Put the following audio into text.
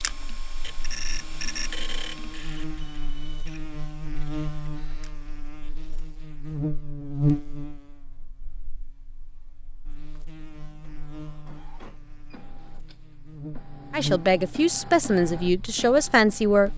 I shall beg a few specimens of you to show us fancy work.